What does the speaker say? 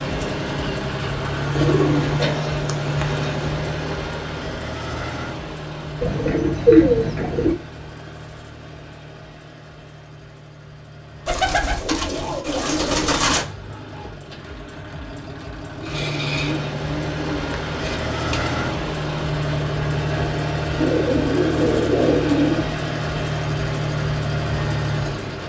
(no speech)